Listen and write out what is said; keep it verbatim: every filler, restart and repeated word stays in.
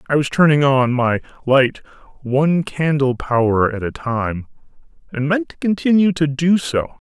I was turning on my light one candle power at a time, and meant to continue to do so.